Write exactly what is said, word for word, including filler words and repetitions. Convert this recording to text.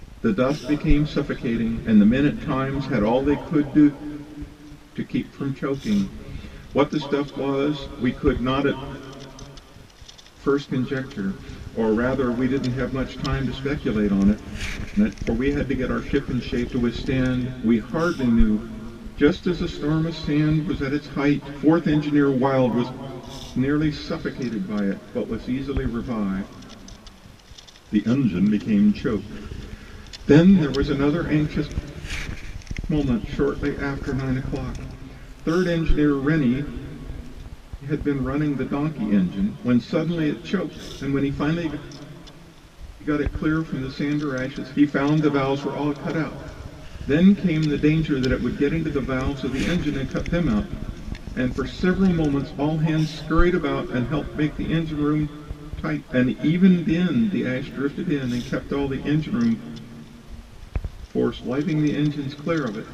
The dust became suffocating, and the men at times had all they could do to keep from choking. What the stuff was, we could not at first conjecture, or rather, we didn't have much time to speculate on it, for we had to get our ship in shape to withstand. We hardly knew. Just as the storm of sand was at its height, Fourth Engineer Wild was nearly suffocated by it, but was easily revived. The engine became choked. Then there was another anxious moment shortly after nine o'clock. Third Engineer Rennie had been running the donkey engine when suddenly it choked, and when he finally got it clear from the sander ashes, he found the valves were all cut out. Then came the danger that it would get into the valves of the engine and cut them out, and for several moments all hands scurried about and helped make the engine room tight, and even then the ash drifted in and kept all the engine room force wiping the engines clear of it.